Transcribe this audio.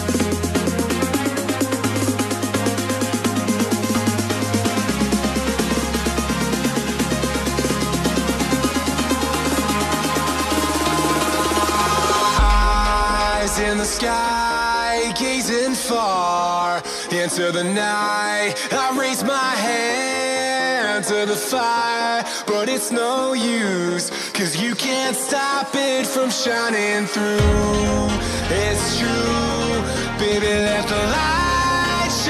In the sky, gazing far into the night, I raise my hand to the fire, but it's no use, 'cause you can't stop it from shining through. It's true, baby, let the light